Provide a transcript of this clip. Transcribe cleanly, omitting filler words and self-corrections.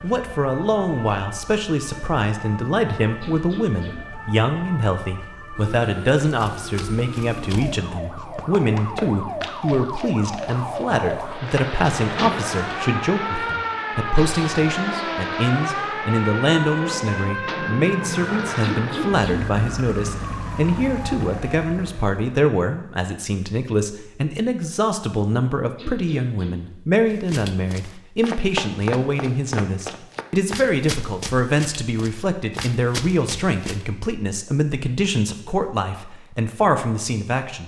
What for a long while specially surprised and delighted him were the women, young and healthy, without a dozen officers making up to each of them. Women, too, who were pleased and flattered that a passing officer should joke with them. At posting stations, at inns, and in the landowner's snuggery, maidservants had been flattered by his notice, and here too at the governor's party there were, as it seemed to Nicholas, an inexhaustible number of pretty young women, married and unmarried, impatiently awaiting his notice. It is very difficult for events to be reflected in their real strength and completeness amid the conditions of court life and far from the scene of action.